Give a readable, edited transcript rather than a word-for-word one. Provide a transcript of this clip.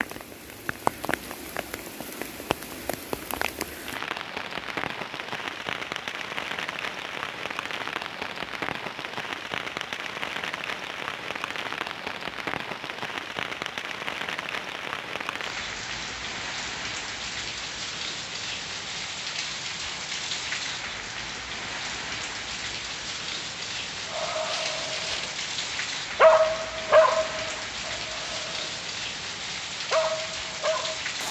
(no speech)